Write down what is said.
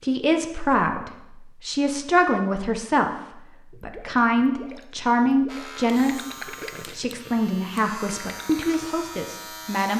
He is proud. She is struggling with herself, but kind, charming, generous, she explained in a half-whisper. To his hostess, Madam,